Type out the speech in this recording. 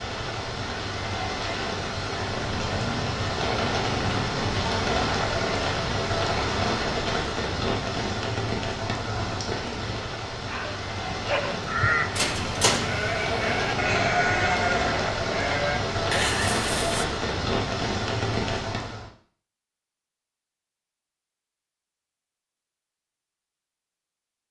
(no speech)